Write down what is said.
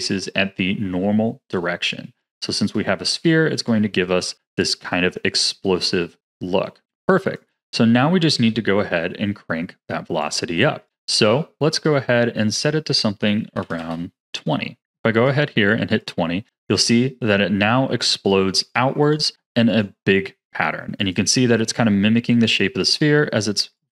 is at the normal direction. So since we have a sphere, it's going to give us this kind of explosive look. Perfect. So now we just need to go ahead and crank that velocity up. So let's go ahead and set it to something around 20. If I go ahead here and hit 20, you'll see that it now explodes outwards in a big pattern. And you can see that it's kind of mimicking the shape of the sphere as it's